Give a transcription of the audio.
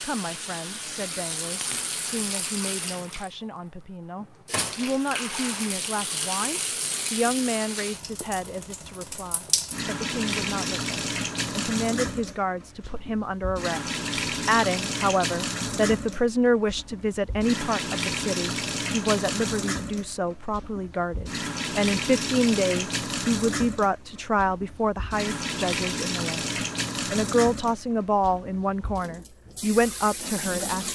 "Come, my friend," said Danglars, seeing that he made no impression on Peppino. "You will not refuse me a glass of wine?" The young man raised his head as if to reply, but the king would not listen, and commanded his guards to put him under arrest, adding, however, that if the prisoner wished to visit any part of the city, he was at liberty to do so, properly guarded, and in 15 days he would be brought to trial before the highest judges in the land. And a girl tossing a ball in one corner, you went up to her to ask